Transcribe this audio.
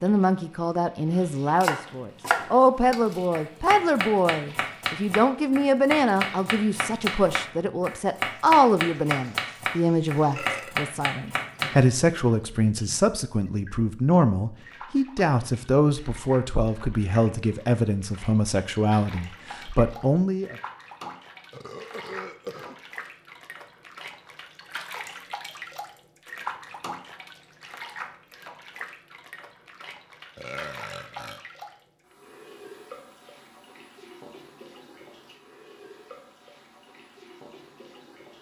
Then the monkey called out in his loudest voice, "Oh, peddler boy, if you don't give me a banana, I'll give you such a push that it will upset all of your bananas." The image of wax was silent. Had his sexual experiences subsequently proved normal, he doubts if those before 12 could be held to give evidence of homosexuality, but only...